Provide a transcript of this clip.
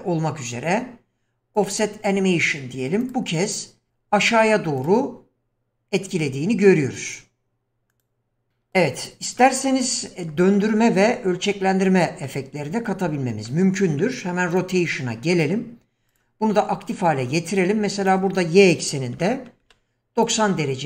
olmak üzere offset animation diyelim. Bu kez aşağıya doğru etkilediğini görüyoruz. Evet, isterseniz döndürme ve ölçeklendirme efektleri de katabilmemiz mümkündür. Hemen rotation'a gelelim. Bunu da aktif hale getirelim. Mesela burada y ekseninde 90 derece